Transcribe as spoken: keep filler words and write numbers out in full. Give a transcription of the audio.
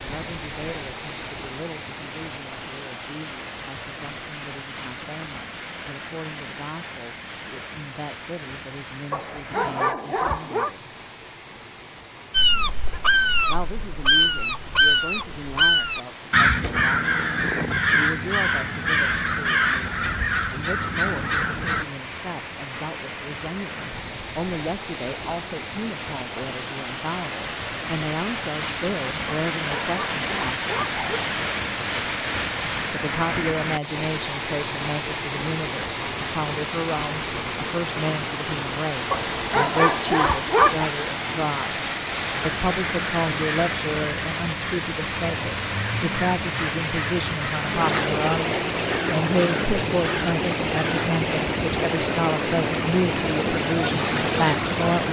Logo de ver o assunto sobre little to conversion of the Lord Jesus by suggesting that it was not family, but according to the Gospels, it was in that city that his ministry began and culminated. Wow, this is amusing. We are going to deny ourselves the pleasure of laughter. We will do our best to give it a serious nature. And which Lord is the person in accept as doubtlessly genuine? Only yesterday all thirteen of Paul's letters were infallible, and they are so still wherever no questions are asked. At the top of your imagination trace a maker to the universe, a founder for Rome, a first man for the human race, and a great chief as the stagger of the tribe. As public book calls your lecturer an unscrupulous fakist, who practices imposition upon a popular audience, and who put forth sentence after sentence which every scholar present knew to be a perversion of the facts so outlandish